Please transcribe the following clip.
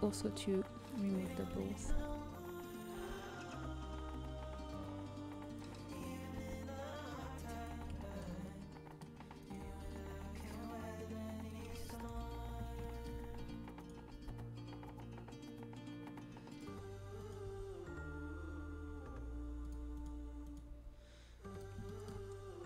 also to remove the both.